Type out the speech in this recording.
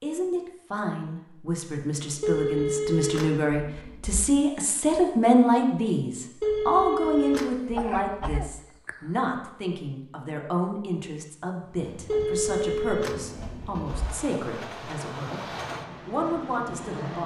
"Isn't it fine," whispered Mr. Spillikins to Mr. Newberry, "to see a set of men like these, all going into a thing like this, not thinking of their own interests a bit, for such a purpose, almost sacred, as it were. One would want to still